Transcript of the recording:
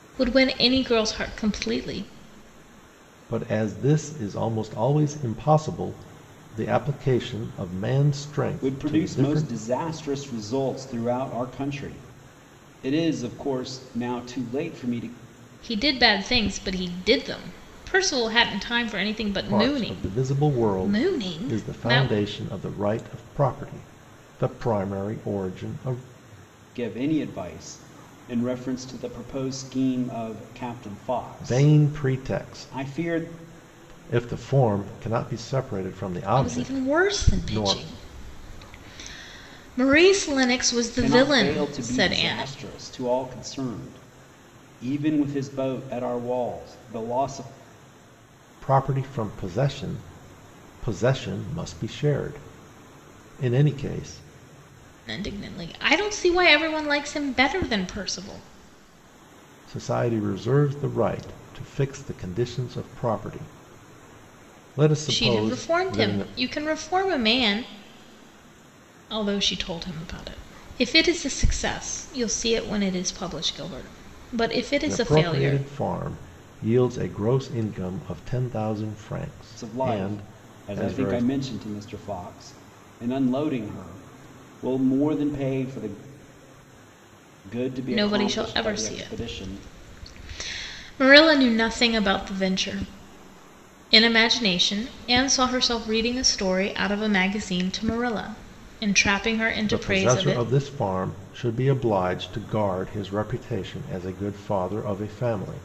would win any girl's heart completely. But as this is almost always impossible, the application of man's strength would produce most disastrous results throughout our country. It is, of course, now too late for me to... He did bad things, but he did them. Percival hadn't time for anything but mooning. Of the visible world is the foundation of the right of property, the primary origin of... Give any advice in reference to the proposed scheme of Captain Fox. Vain pretext. I feared... If the form cannot be separated from the object... It was even worse than pitching. Maurice Lennox was the villain, said Anna. To all concerned. Even with his boat at our walls, the loss of... Property from possession must be shared. In any case... Indignantly, I don't see why everyone likes him better than Percival. Society reserves the right to fix the conditions of property. Let us suppose... She'd have reformed him. You can reform a man, although she told him about it. If it is a success, you'll see it when it is published, Gilbert. But if it is a failure... An appropriated farm yields a gross income of 10,000 francs. Of life, and, as I think I mentioned to Mr. Fox, and unloading her will more than pay for the good to be Nobody shall ever see expedition. It. Marilla knew nothing about the venture. In imagination, Anne saw herself reading a story out of a magazine to Marilla, entrapping her into praise of it. The possessor of this farm should be obliged to guard his reputation as a good father of a family.